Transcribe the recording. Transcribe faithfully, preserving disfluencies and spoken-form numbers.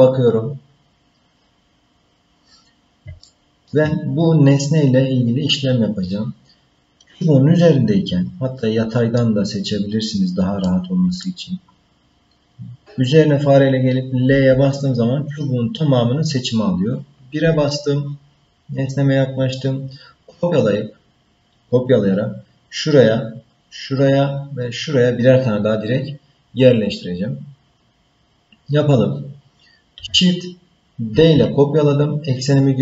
bakıyorum. Ve bu nesne ile ilgili işlem yapacağım. Bunun üzerindeyken, hatta yataydan da seçebilirsiniz daha rahat olması için. Üzerine fareyle gelip L'ye bastığım zaman çubuğun tamamını seçime alıyor. bire bastım. Nesneme yaklaştım. Kopyalayıp, kopyalayarak şuraya, şuraya ve şuraya birer tane daha direkt yerleştireceğim. Yapalım. Shift D ile kopyaladım. Eksenimi